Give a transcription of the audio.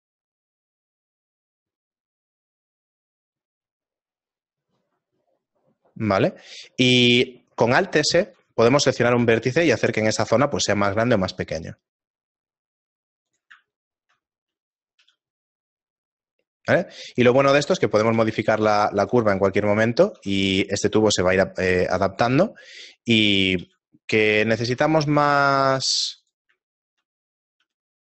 ¿Vale? Y con Alt-S podemos seleccionar un vértice y hacer que en esa zona pues, sea más grande o más pequeño. ¿Vale? Y lo bueno de esto es que podemos modificar la curva en cualquier momento y este tubo se va a ir adaptando. Y que necesitamos más